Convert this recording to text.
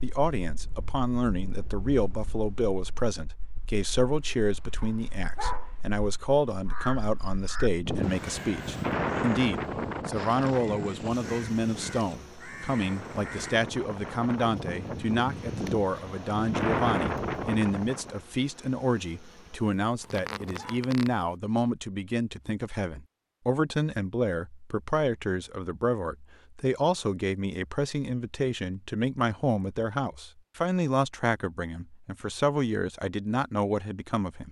The audience, upon learning that the real Buffalo Bill was present, gave several cheers between the acts, and I was called on to come out on the stage and make a speech. Indeed, Savonarola was one of those men of stone, coming, like the statue of the Commandante, to knock at the door of a Don Giovanni, and in the midst of feast and orgy, to announce that it is even now the moment to begin to think of heaven. Overton and Blair, proprietors of the Brevoort, they also gave me a pressing invitation to make my home at their house. I finally lost track of Brigham, and for several years I did not know what had become of him.